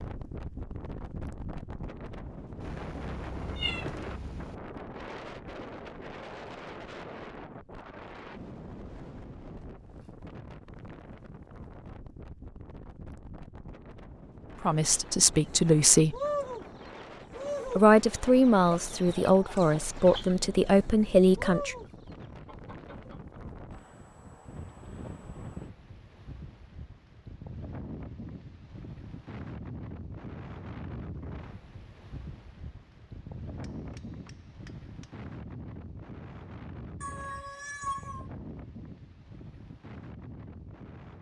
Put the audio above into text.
Promised to speak to Lucy. A ride of 3 miles through the old forest brought them to the open, hilly country.